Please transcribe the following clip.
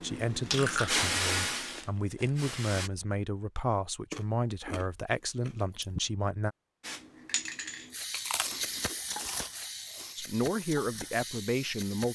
She entered the refreshment room, and with inward murmurs made a repast which reminded her of the excellent luncheon she might now nor hear of the approbation the